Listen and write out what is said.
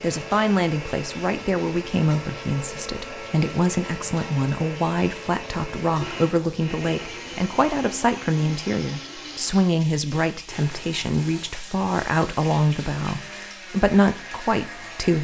"There's a fine landing place right there where we came over," he insisted. And it was an excellent one, a wide, flat-topped rock overlooking the lake and quite out of sight from the interior. Swinging his bright temptation reached far out along the bow, but not quite